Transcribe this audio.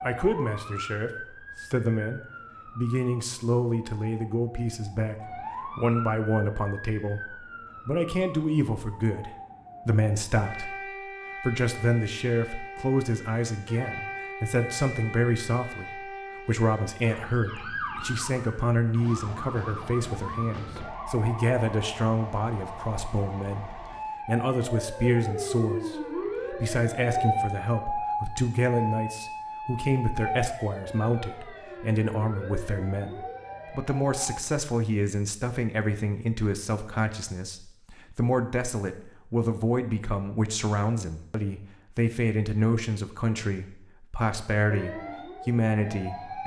"I could, Master Sheriff," said the man, beginning slowly to lay the gold pieces back, one by one upon the table. "But I can't do evil for good." The man stopped, for just then the sheriff closed his eyes again and said something very softly, which Robin's aunt heard, and she sank upon her knees and covered her face with her hands. So he gathered a strong body of crossbow men, and others with spears and swords, besides asking for the help of 2 gallant knights who came with their esquires mounted and in armor with their men. But the more successful he is in stuffing everything into his self-consciousness, the more desolate will the void become which surrounds him. They fade into notions of country, prosperity, humanity,